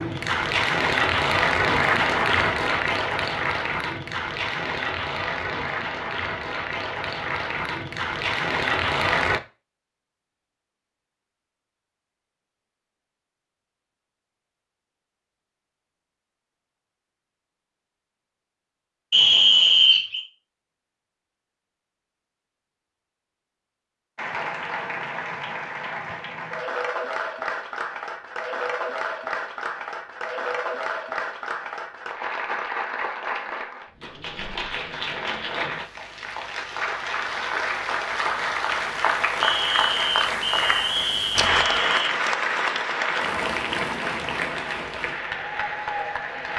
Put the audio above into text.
(no speech)